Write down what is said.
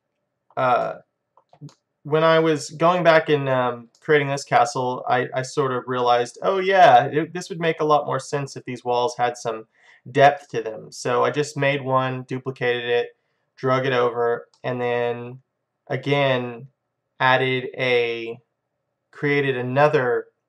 when I was going back and creating this castle, I sort of realized, oh yeah, this would make a lot more sense if these walls had some depth to them. So I just made one, duplicated it, drug it over, and then again created another